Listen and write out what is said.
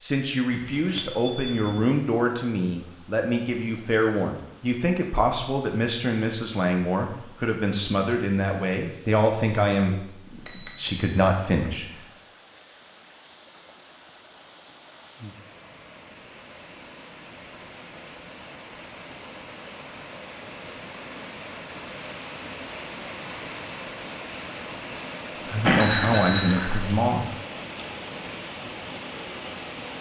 Since you refuse to open your room door to me, let me give you fair warning. Do you think it possible that Mr. and Mrs. Langmore could have been smothered in that way? They all think I am... She could not finish. I don't know how I'm going to put them all.